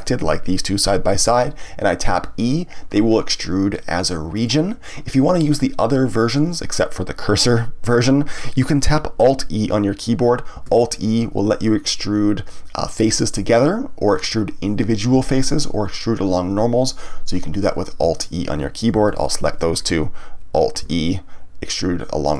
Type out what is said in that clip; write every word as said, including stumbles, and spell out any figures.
like these two side by side, and I tap E, they will extrude as a region. If you want to use the other versions, except for the cursor version, you can tap Alt E on your keyboard. Alt E will let you extrude uh, faces together, or extrude individual faces, or extrude along normals. So you can do that with Alt E on your keyboard. I'll select those two, Alt E, extrude along